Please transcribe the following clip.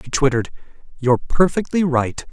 He twittered, "You're perfectly right.